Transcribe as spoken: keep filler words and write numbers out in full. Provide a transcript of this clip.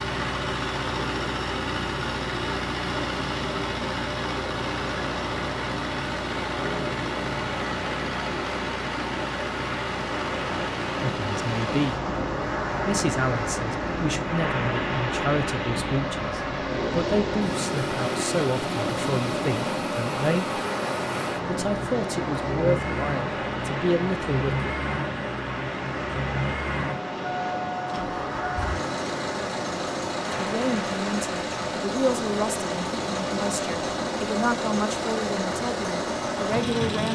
Missus Allen says we should never make uncharitable speeches, but they do slip out so often before you think, don't they? But I thought it was worthwhile to be a little wicked. The rain came into it. The wheels were rusted and heating with moisture. It did not go much further than the turbulent, a regular ram